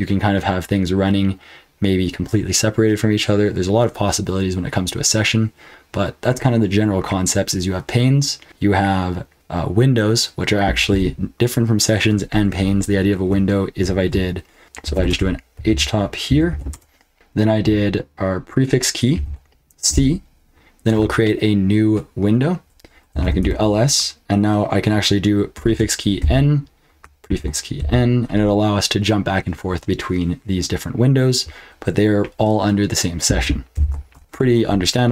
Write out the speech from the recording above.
You can kind of have things running maybe completely separated from each other. There's a lot of possibilities when it comes to a session, but that's kind of the general concepts. Is you have panes, you have windows, which are actually different from sessions and panes. The idea of a window is if I just do an htop here, then I did our prefix key, C, then it will create a new window, and I can do ls, and now I can actually do prefix key N, and it'll allow us to jump back and forth between these different windows, but they're all under the same session. Pretty understandable.